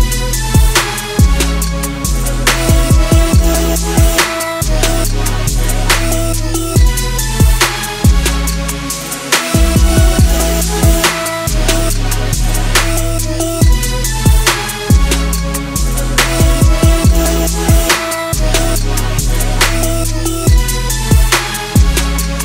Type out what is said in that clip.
(no speech)